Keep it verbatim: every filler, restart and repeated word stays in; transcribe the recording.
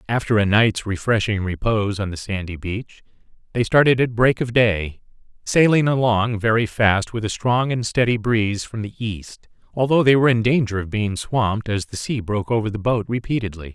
After a night's refreshing repose on the sandy beach, they started at break of day, sailing along very fast with a strong and steady breeze from the east, although they were in danger of being swamped as the sea broke over the boat repeatedly.